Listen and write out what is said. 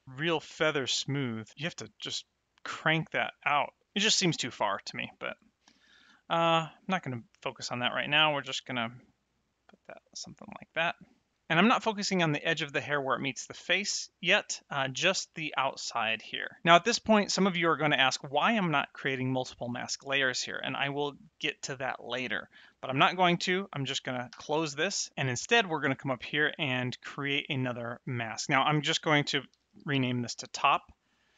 real feather smooth. You have to just crank that out. It just seems too far to me, but I'm not going to focus on that right now. We're just going to put that something like that. And I'm not focusing on the edge of the hair where it meets the face yet, just the outside here. Now at this point, some of you are going to ask why I'm not creating multiple mask layers here, and I will get to that later. But I'm not going to. I'm just going to close this, and instead we're going to come up here and create another mask. Now I'm just going to rename this to top,